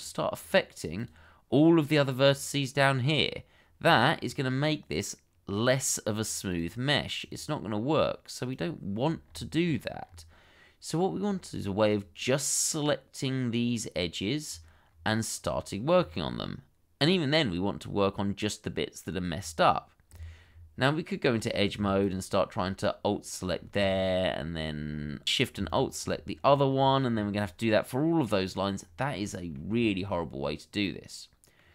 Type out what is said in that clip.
start affecting all of the other vertices down here. That is going to make this less of a smooth mesh. It's not going to work, so we don't want to do that. So what we want is a way of just selecting these edges and starting working on them. And even then we want to work on just the bits that are messed up. Now we could go into edge mode and start trying to alt select there and then shift and alt select the other one, and then we're going to have to do that for all of those lines. That is a really horrible way to do this.